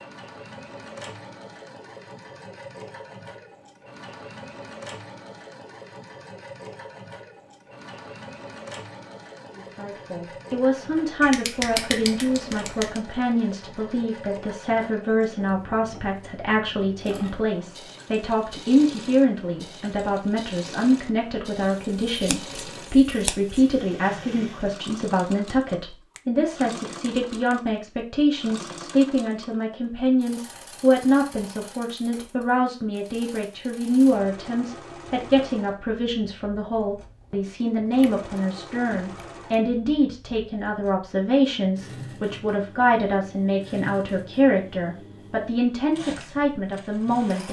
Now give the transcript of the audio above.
It was some time before I could induce my poor companions to believe that the sad reverse in our prospects had actually taken place. They talked incoherently and about matters unconnected with our condition, Peters repeatedly asking me questions about Nantucket. In this I succeeded beyond my expectations, sleeping until my companions, who had not been so fortunate, aroused me at daybreak to renew our attempts at getting up provisions from the hold. They seen the name upon her stern, and indeed taken other observations, which would have guided us in making out her character, but the intense excitement of the moment